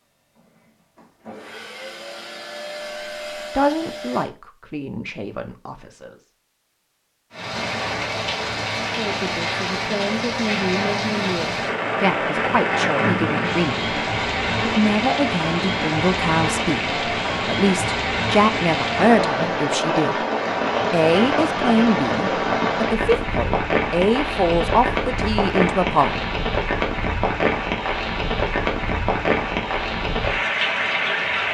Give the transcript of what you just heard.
Doesn't like clean-shaven officers. Jack was quite sure he didn't read. But never again did Brindle Cow speak. At least, Jack never heard her if she did. A is playing B. At the fifth hole, A falls off the tee into a pond.